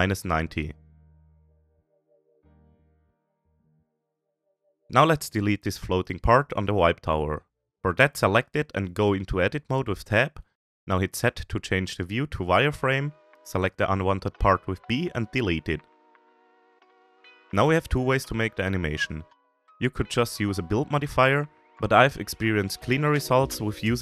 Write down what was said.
minus 90. Now let's delete this floating part on the wipe tower. For that, select it and go into edit mode with tab. Now hit Z to change the view to wireframe, select the unwanted part with B and delete it. Now we have two ways to make the animation. You could just use a build modifier, but I've experienced cleaner results with using